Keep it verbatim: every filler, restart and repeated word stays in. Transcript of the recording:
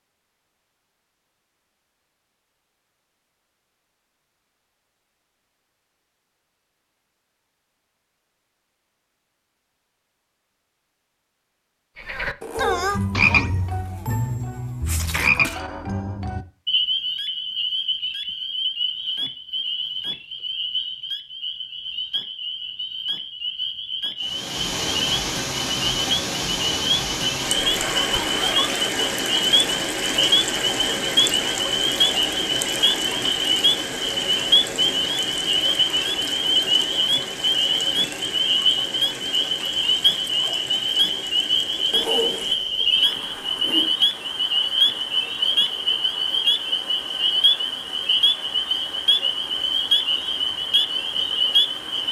(no speech)